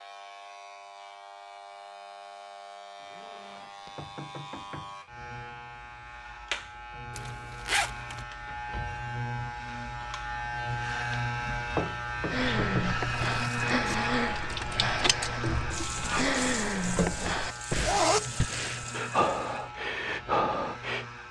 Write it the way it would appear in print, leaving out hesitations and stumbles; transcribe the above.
(no speech)